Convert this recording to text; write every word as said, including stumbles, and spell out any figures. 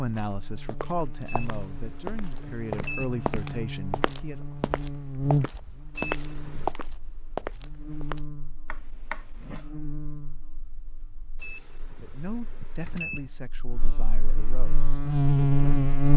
Analysis recalled to M O that during the period of early flirtation, he had but no definitely sexual desire arose.